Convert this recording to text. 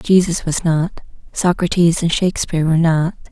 Jesus was not. Socrates and Shakespeare were not.